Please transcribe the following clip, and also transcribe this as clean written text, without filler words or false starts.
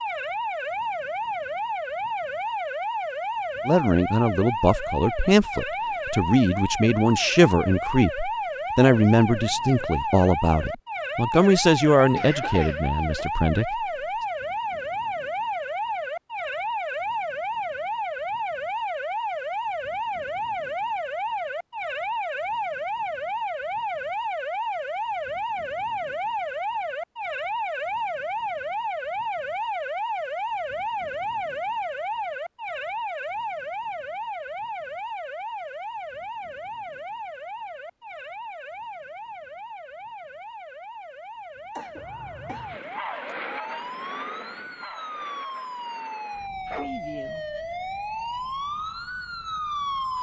lettering on a little buff-colored pamphlet to read, which made one shiver and creep. Then I remembered distinctly all about it. Montgomery says you are an educated man, Mr. Prendick. Preview.